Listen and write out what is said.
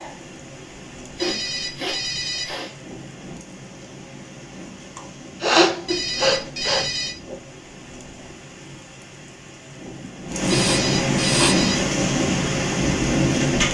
(no speech)